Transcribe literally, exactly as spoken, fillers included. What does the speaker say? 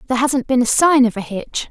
There hasn't been a sign of a hitch.